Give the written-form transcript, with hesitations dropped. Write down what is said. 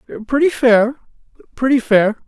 Pretty fair. Pretty fair.